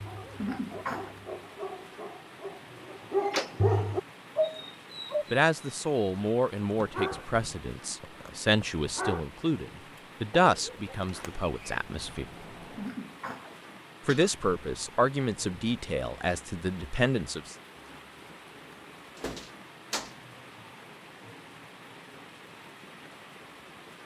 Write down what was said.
But as the soul more and more takes precedence, sensuous still included, the dusk becomes the poet's atmosphere. For this purpose, arguments of detail as to the dependence of